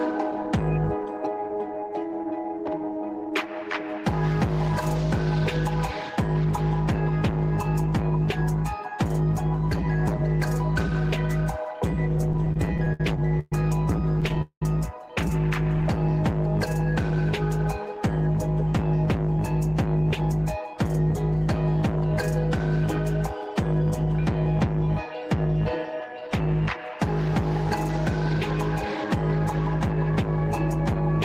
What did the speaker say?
(no speech)